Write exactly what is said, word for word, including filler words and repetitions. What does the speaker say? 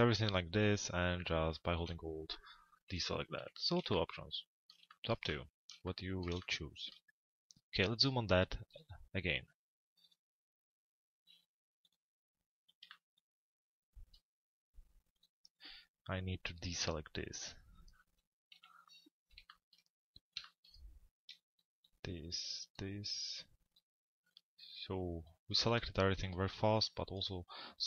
everything like this and just buy holding gold, deselect that. So two options. It's up to you what you will choose. Okay, let's zoom on that again. I need to deselect this. This, this. So we selected everything very fast, but also